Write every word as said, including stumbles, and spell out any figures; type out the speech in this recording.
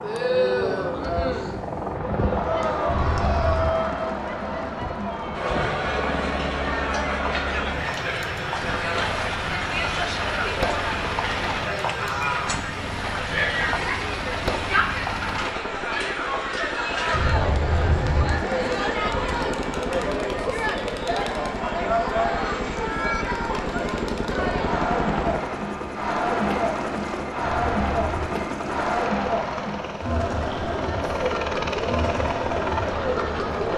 (no speech)